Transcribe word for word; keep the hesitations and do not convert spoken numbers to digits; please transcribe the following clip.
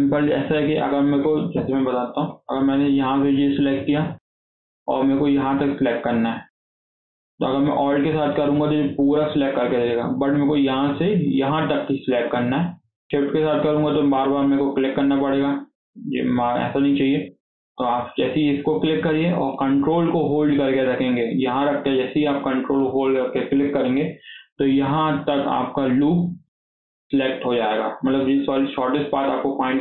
Simple ऐसा है कि अगर मेरे को, जैसे मैं बताता हूँ, अगर मैंने यहाँ से ये सिलेक्ट किया और मेरे को यहाँ तक सिलेक्ट करना है, तो अगर मैं ऑल्ट के साथ करूँगा तो ये पूरा सिलेक्ट करके देगा, बट मेरे को यहाँ से यहाँ तक ही सिलेक्ट करना है। शिफ्ट के साथ करूँगा तो बार बार मेरे को क्लिक करना पड़ेगा, ये ऐसा नहीं चाहिए। तो आप जैसे ही इसको क्लिक करिए और कंट्रोल को होल्ड करके रखेंगे, यहाँ रख के जैसे ही आप कंट्रोल होल्ड करके क्लिक करेंगे तो यहाँ तक आपका लूप सिलेक्ट हो जाएगा, मतलब ये सॉरी शॉर्टेस्ट पाथ आपको फाइंड